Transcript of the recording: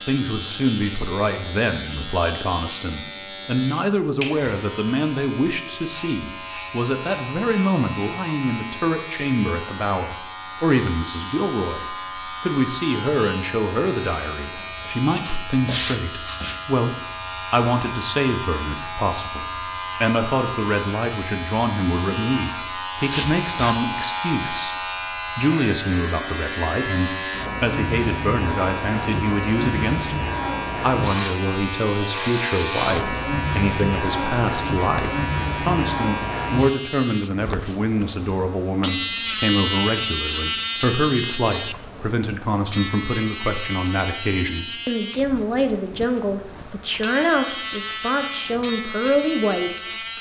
"Things would soon be put right then," replied Conniston, and neither was aware that the man they wished to see was at that very moment lying in the turret chamber at the Bower. Or even Mrs. Gilroy. Could we see her and show her the diary, she might put things straight. Well, I wanted to save Vernon if possible, and I thought if the red light which had drawn him were removed, he could make some excuse. Julius knew about the red light, and as he hated Bernard, I fancied he would use it against him. I wonder, will he tell his future wife anything of his past life?" Conniston, more determined than ever to win this adorable woman, came over regularly. Her hurried flight prevented Conniston from putting the question on that occasion. In the dim light of the jungle, but sure enough, the spots shone pearly white.